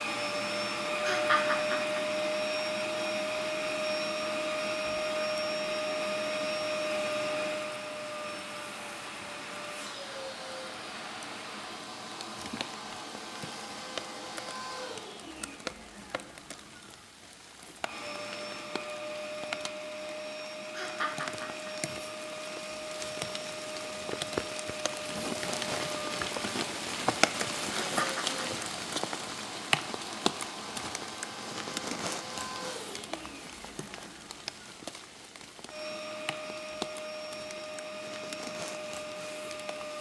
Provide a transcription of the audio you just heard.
(no speech)